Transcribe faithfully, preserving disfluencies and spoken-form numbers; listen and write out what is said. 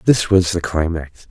This was the climax.